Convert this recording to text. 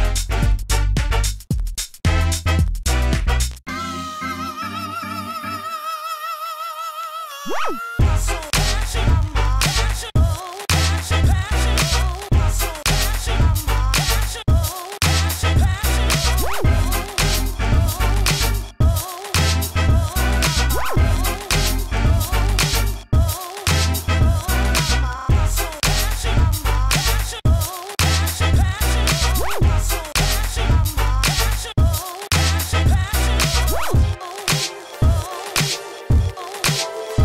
(no speech)